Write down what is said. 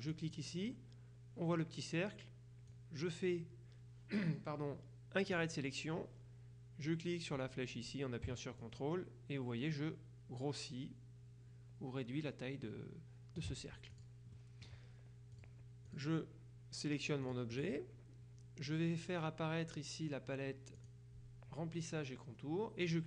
Je clique ici, on voit le petit cercle, je fais un carré de sélection, je clique sur la flèche ici en appuyant sur CTRL et vous voyez, je grossis ou réduis la taille de ce cercle. Je sélectionne mon objet, je vais faire apparaître ici la palette remplissage et contour et je